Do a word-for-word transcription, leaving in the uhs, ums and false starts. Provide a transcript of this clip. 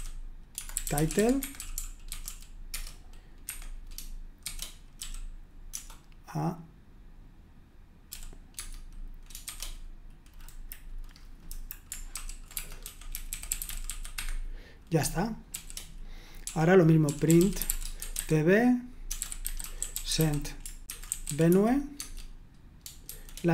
title a ya está. Ahora lo mismo, print tv send venue